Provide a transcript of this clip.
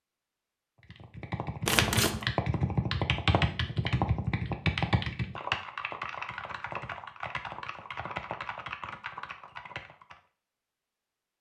(no speech)